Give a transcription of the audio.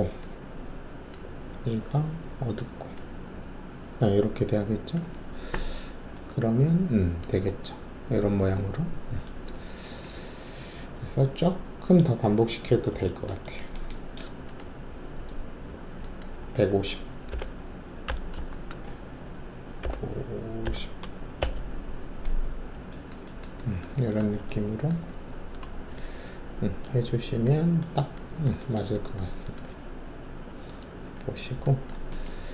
얘가 어둡고 이렇게 돼야겠죠. 그러면 되겠죠. 이런 모양으로. 그래서 조금 더 반복시켜도 될 것 같아요. 150 이런 느낌으로 해주시면 딱 맞을 것 같습니다. 보시고